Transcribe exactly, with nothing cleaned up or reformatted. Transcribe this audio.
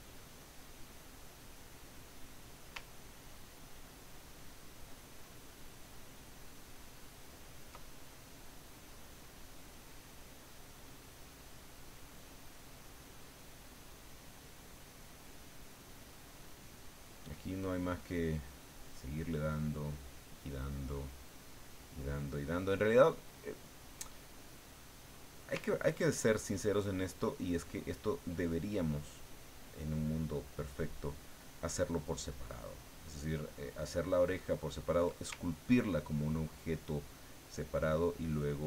Aquí no hay más que seguirle dando y dando y dando y dando. En realidad eh, hay que, hay que ser sinceros en esto, y es que esto deberíamos, en un mundo perfecto, hacerlo por separado. Es decir, eh, hacer la oreja por separado, esculpirla como un objeto separado y luego